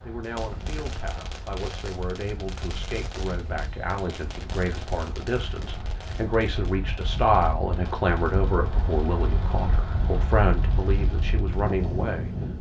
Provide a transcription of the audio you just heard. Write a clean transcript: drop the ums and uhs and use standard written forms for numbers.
They were now on a field path by which they were enabled to escape the road back to Allington for the greater part of the distance, and Grace had reached a stile and had clambered over it before Lily had caught her. Her friend believed that she was running away,